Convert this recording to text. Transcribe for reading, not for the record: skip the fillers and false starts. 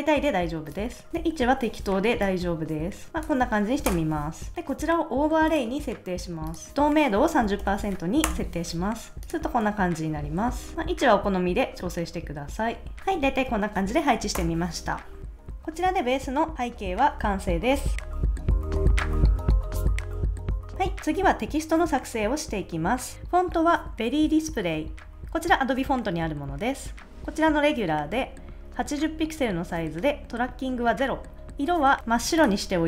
大体で大丈夫です。で、位置は適当で大丈夫です。こんな感じにしてみます。で、こちらをオーバーレイに設定します。透明度を 30% に設定します。するとこんな感じになります。位置はお好みで調整してください。はい、大体こんな感じで配置してみました。こちらでベースの背景は完成です。はい、次はテキストの作成をしていきます。フォントはベリーディスプレイ。こちら Adobe フォントにあるものです。こちらのレギュラーで80ピクセルのサイズでトラッキングは0。色は真っ白にしておいて